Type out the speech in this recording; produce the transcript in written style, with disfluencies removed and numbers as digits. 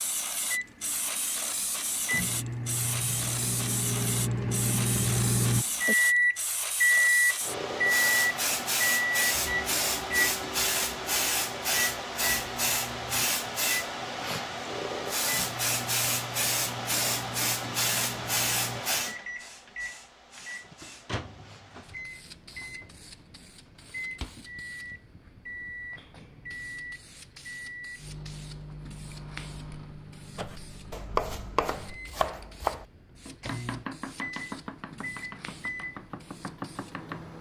(no speech)